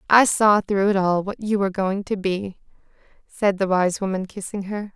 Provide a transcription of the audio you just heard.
"I saw through it all what you were going to be," said the wise woman, kissing her.